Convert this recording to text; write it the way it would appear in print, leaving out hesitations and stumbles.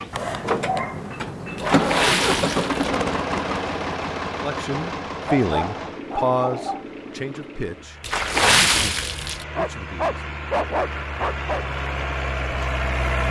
Inflection, feeling, pause, change of pitch. Which of these?